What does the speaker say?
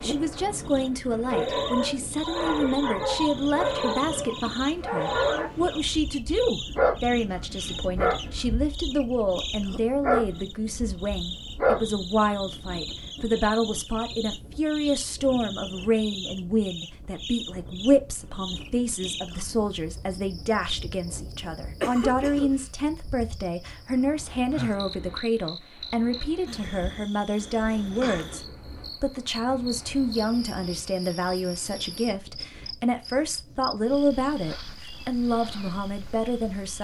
She was just going to alight when she suddenly remembered she had left her basket behind her. What was she to do? Very much disappointed, she lifted the wool, and there lay the goose's wing. It was a wild fight, for the battle was fought in a furious storm of rain and wind that beat like whips upon the faces of the soldiers as they dashed against each other. On Dotterine's 10th birthday, her nurse handed her over the cradle and repeated to her her mother's dying words. But the child was too young to understand the value of such a gift, and at first thought little about it, and loved Muhammad better than herself.